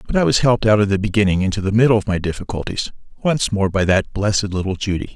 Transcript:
but I was helped out of the beginning into the middle of my difficulties, once more by that blessed little Judy.